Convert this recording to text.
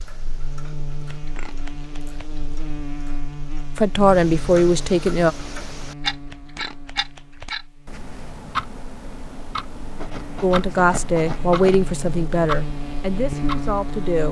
Fred Tartan before he was taken ill. Go on to Gaste while waiting for something better, and this he resolved to do.